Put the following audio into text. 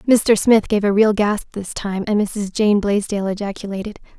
Mr. Smith gave a real gasp this time, and Mrs. Jane Blaisdell ejaculated,